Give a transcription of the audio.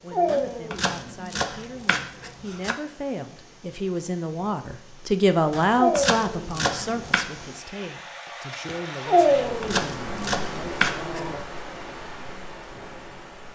When one of them caught sight of Peter Mink, he never failed, if he was in the water, to give a loud slap upon the surface with his tail, to show him the whistle that Peter Mink was right below.